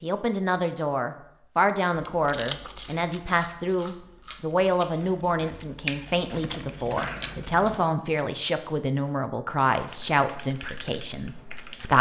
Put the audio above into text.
He opened another door, far down the corridor, and as he passed through, the wail of a newborn infant came faintly to the fore. The telephone fairly shook with innumerable cries, shouts, imprecations.